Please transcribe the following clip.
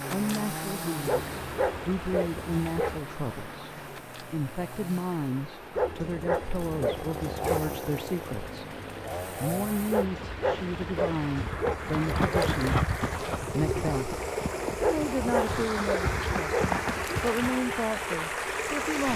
Unnatural heat, duplicate unnatural troubles. Infected minds, to their death pillows will discharge their secrets. More needs she the divine than the physician, Macbeth. They did not appear in their distress, but remained thoughtful for a few moments.